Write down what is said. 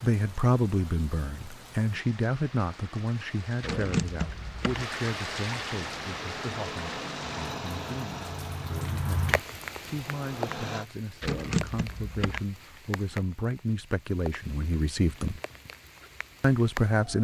They had probably been burned, and she doubted not that the ones she had ferreted out would have shared the same fate with Mr. Hawkins whose mind was perhaps in a state of conflagration over some bright new speculation when he received them.